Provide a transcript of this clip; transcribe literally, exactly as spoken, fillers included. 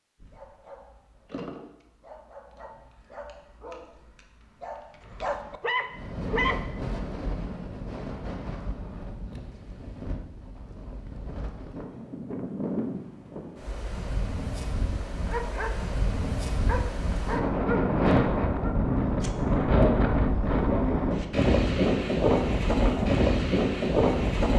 (no speech)